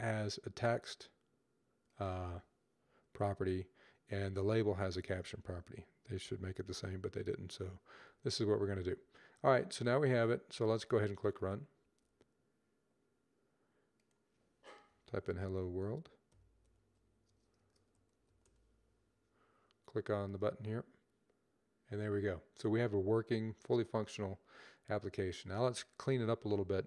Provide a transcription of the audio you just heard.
as a text property, and the label has a caption property. They should make it the same, but they didn't. So this is what we're going to do. All right, so now we have it. So let's go ahead and click Run. Type in Hello World. Click on the button here. And there we go. So we have a working, fully functional application. Now let's clean it up a little bit